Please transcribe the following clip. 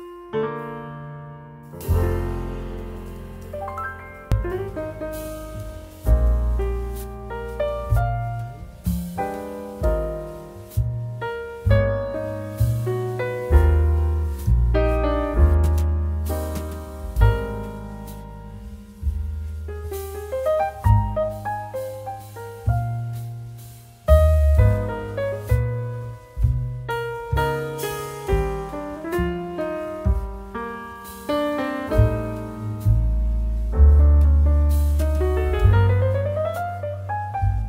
(no speech)